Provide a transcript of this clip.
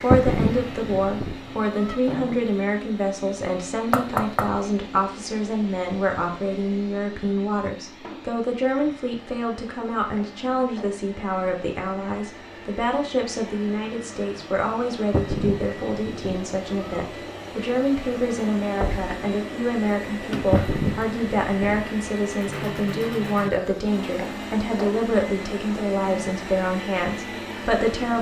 Before the end of the war, more than 300 American vessels and 75,000 officers and men were operating in European waters. Though the German fleet failed to come out and challenge the sea power of the Allies, the battleships of the United States were always ready to do their full duty in such an event. The German papers in America and a few American people argued that American citizens had been duly warned of the danger and had deliberately taken their lives into their own hands. But the terrible